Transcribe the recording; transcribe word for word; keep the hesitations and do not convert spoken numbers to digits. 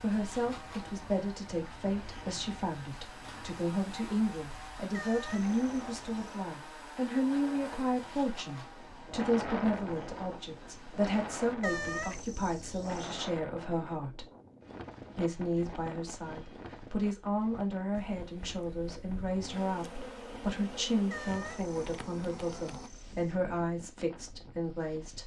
For herself, it was better to take fate as she found it, to go home to England and devote her newly restored life and her newly acquired fortune to those benevolent objects that had so lately occupied so large a share of her heart. His knees by her side, put his arm under her head and shoulders and raised her up, but her chin fell forward upon her bosom, and her eyes fixed and glazed.